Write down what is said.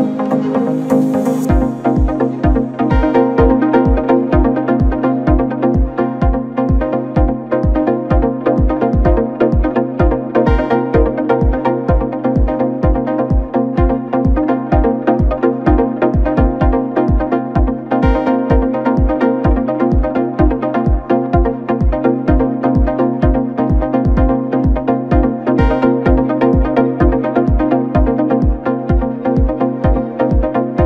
(no speech)